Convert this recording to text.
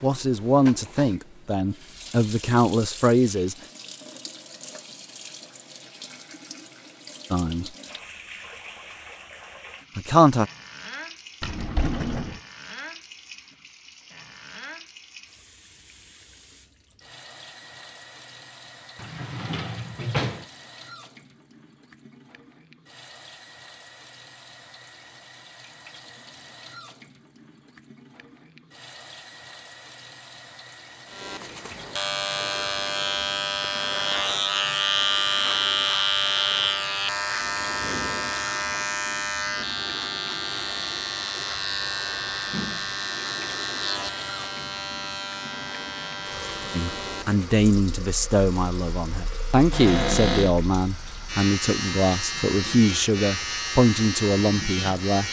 What is one to think, then, of the countless phrases times? I can't have and deigning to bestow my love on her. "Thank you," said the old man, and he took the glass, but with huge sugar, pointing to a lump he had left.